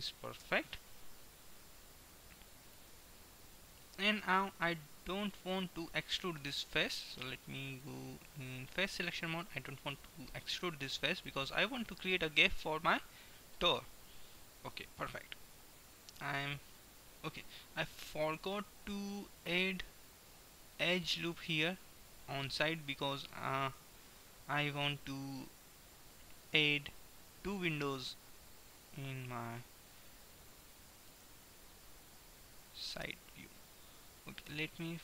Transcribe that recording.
is perfect. And now I don't want to extrude this face, so let me go in face selection mode. I don't want to extrude this face because I want to create a gap for my door. Okay, perfect. I forgot to add edge loop here on side because I want to add 2 windows in my side view. Okay, let me